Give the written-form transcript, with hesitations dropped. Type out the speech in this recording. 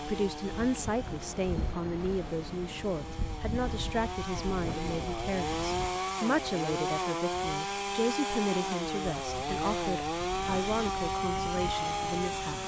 produced an unsightly stain upon the knee of those new shorts, had not distracted his mind and made him careless. Much elated at her victory, Josie permitted him to rest, and offered ironical consolation for the mishap.